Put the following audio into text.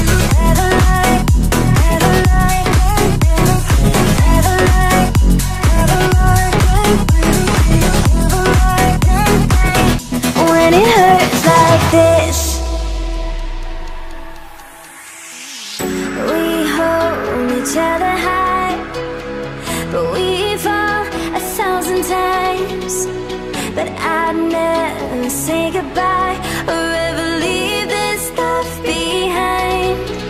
Each other high, but we fall 1,000 times. But I'd never say goodbye or ever leave this stuff behind.